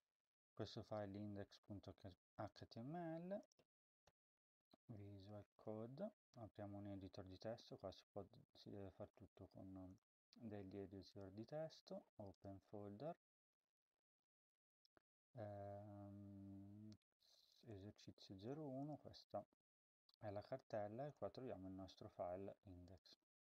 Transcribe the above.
questo file index.html, visual code, apriamo un editor di testo, qua si deve fare tutto con degli editor di testo, open folder, esercizio 01, questa è la cartella e qua troviamo il nostro file index.